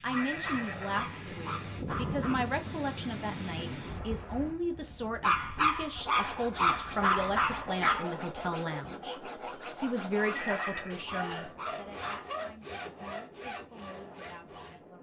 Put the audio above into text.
I mention these last three because my recollection of that night is only the sort of pinkish effulgence from the electric lamps in the hotel lounge. He was very careful to assure me that at that time there was no physical motive about his declaration.